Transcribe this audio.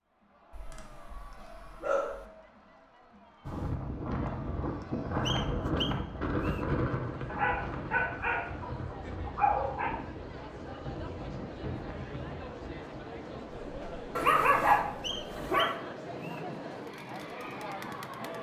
(no speech)